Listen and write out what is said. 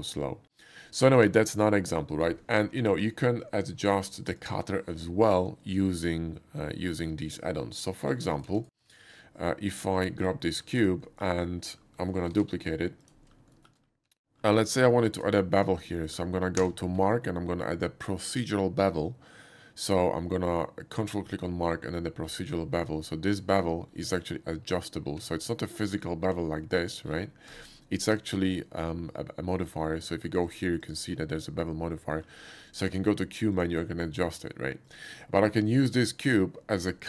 slow. So anyway, that's another example, right? And you can adjust the cutter as well using these add-ons. So for example, if I grab this cube and I'm going to duplicate it, and let's say I wanted to add a bevel here. So I'm going to go to mark and I'm going to add a procedural bevel. So I'm going to control click on mark and then the procedural bevel. So this bevel is actually adjustable. So it's not a physical bevel like this, right? It's actually a modifier. So if you go here, you can see that there's a bevel modifier. So I can go to cube menu, I can adjust it, right? But I can use this cube as a